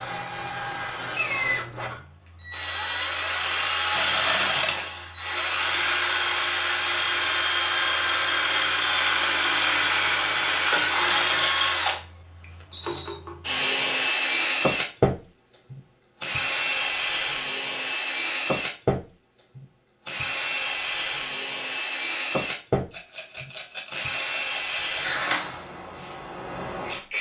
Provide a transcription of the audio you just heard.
(no speech)